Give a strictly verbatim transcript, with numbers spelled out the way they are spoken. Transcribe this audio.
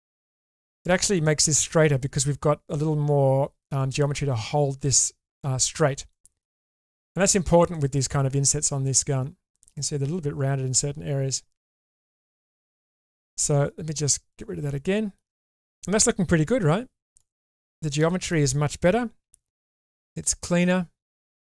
It actually makes this straighter because we've got a little more um, geometry to hold this uh, straight. And that's important with these kind of insets on this gun. You can see they're a little bit rounded in certain areas. So let me just get rid of that again. And that's looking pretty good, right? The geometry is much better. It's cleaner.